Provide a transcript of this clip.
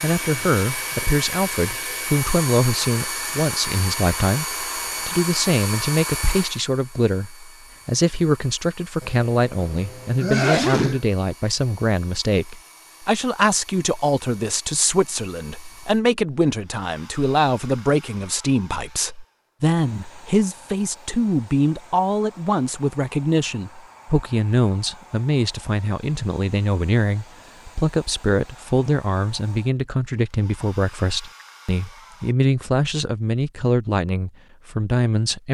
and after her appears Alfred, whom Twemlow has seen once in his lifetime, to do the same and to make a pasty sort of glitter, as if he were constructed for candlelight only, and had been let out into daylight by some grand mistake. I shall ask you to alter this to Switzerland, and make it winter time to allow for the breaking of steam pipes. Then his face too beamed all at once with recognition. Pokey and Nones, amazed to find how intimately they know Veneering, pluck up spirit, fold their arms, and begin to contradict him before breakfast, emitting flashes of many-colored lightning from diamonds,